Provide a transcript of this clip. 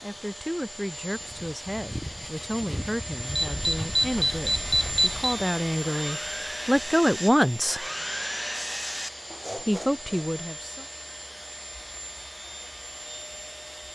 After 2 or 3 jerks to his head, which only hurt him without doing any good, he called out angrily, "Let go at once!" He hoped he would have